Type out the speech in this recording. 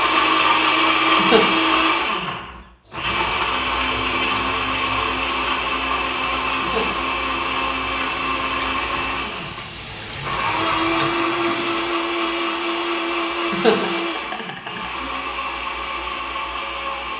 (no speech)